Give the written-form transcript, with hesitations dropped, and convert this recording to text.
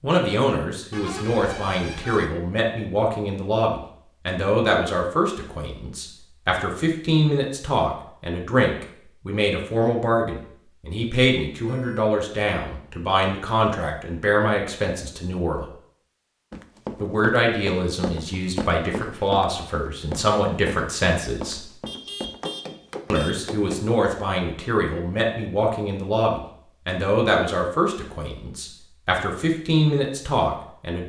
One of the owners, who was north buying material, met me walking in the lobby, and though that was our first acquaintance, after 15 minutes talk and a drink, we made a formal bargain, and he paid me $200 down to bind the contract and bear my expenses to New Orleans. The word idealism is used by different philosophers in somewhat different senses. Owners, who was north buying material, met me walking in the lobby, and though that was our first acquaintance, after 15 minutes talk and a